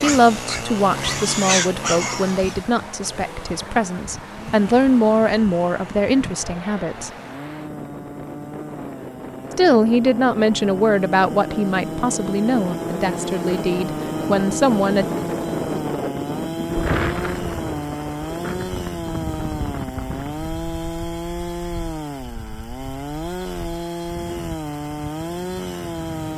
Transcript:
He loved to watch the small woodfolk when they did not suspect his presence, and learn more and more of their interesting habits. Still, he did not mention a word about what he might possibly know of the dastardly deed when someone